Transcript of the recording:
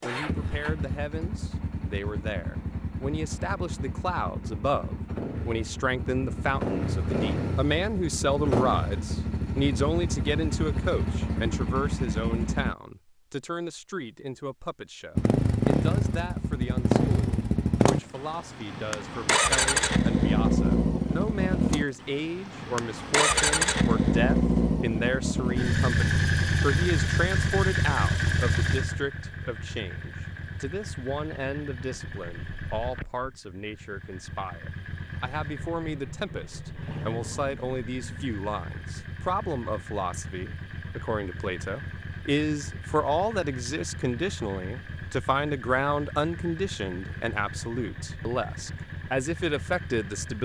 When he prepared the heavens, they were there. When he established the clouds above, when he strengthened the fountains of the deep. A man who seldom rides needs only to get into a coach and traverse his own town to turn the street into a puppet show. It does that for the unschooled, which philosophy does for Voltaire and Piazza. No man fears age or misfortune or death in their serene company, for he is transported out of the district of change. To this one end of discipline, all parts of nature conspire. I have before me The Tempest, and will cite only these few lines. Problem of philosophy, according to Plato, is, for all that exists conditionally, to find a ground unconditioned and absolute, burlesque, as if it affected the stability